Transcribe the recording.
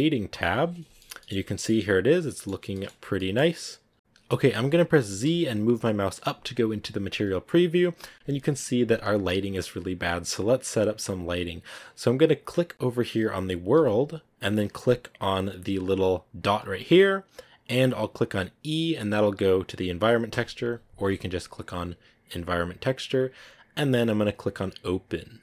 shading tab. And you can see here it is. It's looking pretty nice. Okay, I'm going to press Z and move my mouse up to go into the material preview, and you can see that our lighting is really bad, so let's set up some lighting. So I'm going to click over here on the world, and then click on the little dot right here, and I'll click on E, and that'll go to the environment texture, or you can just click on environment texture, and then I'm going to click on open.